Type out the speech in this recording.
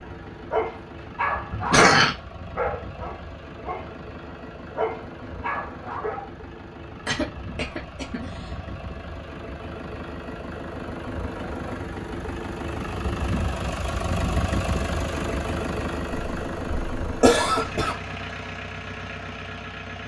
(no speech)